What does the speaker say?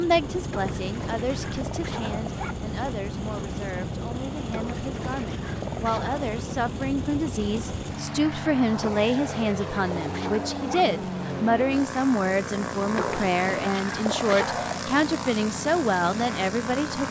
begged his blessing, others kissed his hand, and others, more reserved, only the hem of his garment, while others, suffering from disease, stooped for him to lay his hands upon them, which he did, muttering some words in form of prayer, and, in short, counterfeiting so well that everybody took